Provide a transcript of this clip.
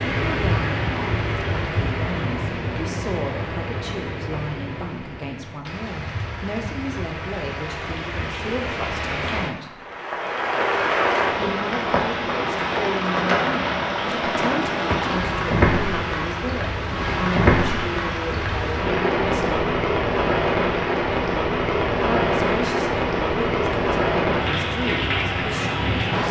He saw that Cockatoo was lying in bunk against one wall, nursing his left leg, which had been given a sealed thrust in front. He allowed Cockatoo to fall in the bunk, and attentively attempted to remember nothing was there, and then naturally rewarded by the wind and snow. Quite suspiciously, he cruised to its neighbour's dream, as it was shining from